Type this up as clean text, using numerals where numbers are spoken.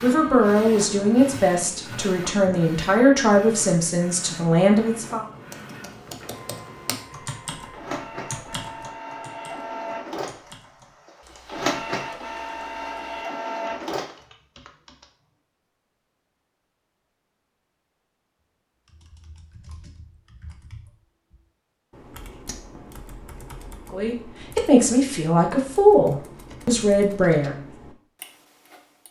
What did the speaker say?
Riverboro was doing its best to return the entire tribe of Simpsons to the land of its father. It makes me feel like a fool. It was Red Bear.